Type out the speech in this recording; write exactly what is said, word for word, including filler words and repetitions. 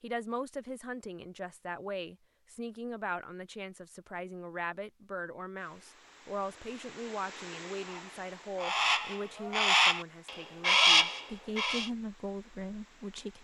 He does most of his hunting in just that way, sneaking about on the chance of surprising a rabbit, bird, or mouse, or else patiently watching and waiting beside a hole in which he knows someone has taken refuge. They gave to him a gold ring, which he